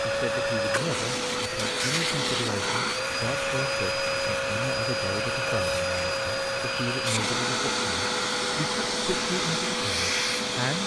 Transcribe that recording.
He said that he would never, without any consideration, start or set on any other day but a Friday night, to see that nobody was watching him. He slipped quickly into the carriage, and,